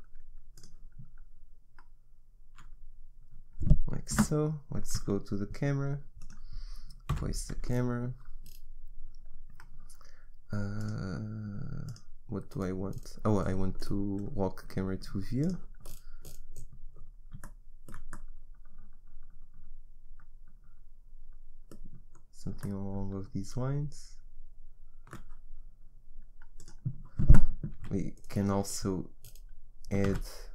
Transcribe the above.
like so. Let's go to the camera, place the camera. What do I want? Oh, I want to lock camera to view. Something along of these lines. We can also add